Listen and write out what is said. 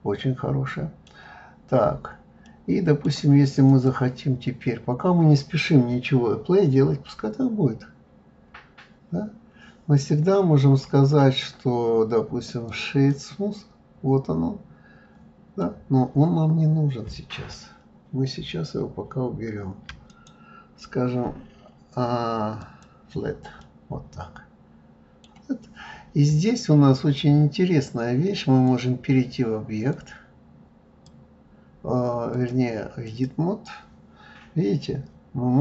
Очень хорошая. Так. И, допустим, если мы захотим теперь, пока мы не спешим ничего play делать, пускай так будет. Да? Мы всегда можем сказать, что, допустим, shade smooth, вот оно. Да? Но он нам не нужен сейчас. Мы сейчас его пока уберем. Скажем, flat. Вот так. И здесь у нас очень интересная вещь. Мы можем перейти в объект. Вернее, Edit Mode. Видите?